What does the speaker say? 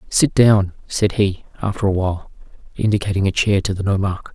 "Sit down," said he, after a while, indicating a chair to the nomarch.